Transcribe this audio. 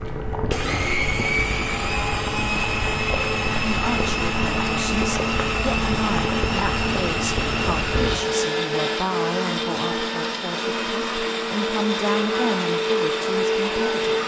In archery competitions, hit a line that creates cartilage, so you bow and go up for a perfect kick and come down again and give it to his competitor.